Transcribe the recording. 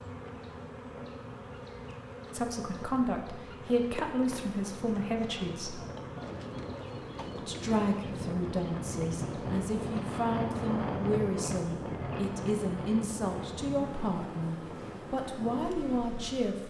Subsequent conduct, he had cut loose from his former habitudes. To drag through dances as if you found them wearisome, it is an insult to your partner. But while you are cheerful,